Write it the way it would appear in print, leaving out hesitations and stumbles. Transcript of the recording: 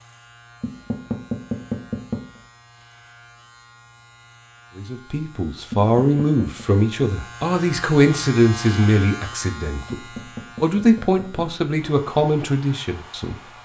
Of peoples far removed from each other. Are these coincidences merely accidental? Or do they point possibly to a common tradition, some